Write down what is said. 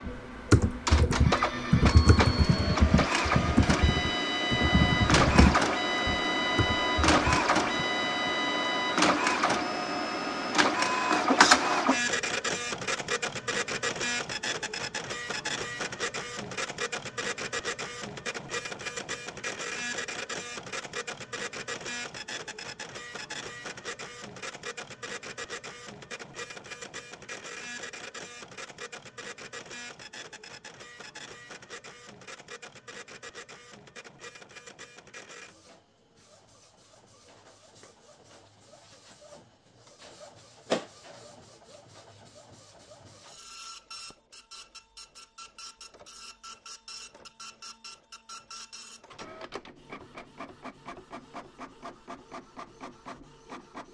(no speech)